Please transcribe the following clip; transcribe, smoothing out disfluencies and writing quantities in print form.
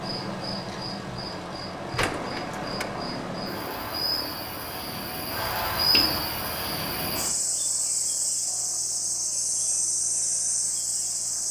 (no speech)